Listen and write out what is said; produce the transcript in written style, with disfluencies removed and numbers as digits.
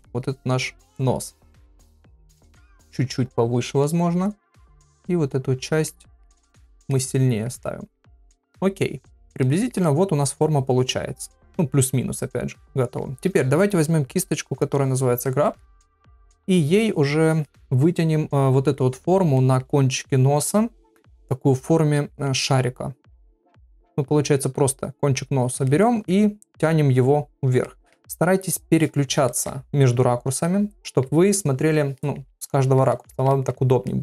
вот этот наш нос. Чуть-чуть повыше, возможно. И вот эту часть мы сильнее ставим. Окей. Приблизительно вот у нас форма получается. Ну, плюс-минус, опять же, готово. Теперь давайте возьмем кисточку, которая называется Grab. И ей уже вытянем вот эту вот форму на кончике носа. Такую в форме шарика. Ну, получается просто кончик носа берем и тянем его вверх. Старайтесь переключаться между ракурсами, чтобы вы смотрели, ну, с каждого ракурса. Вам так удобнее будет.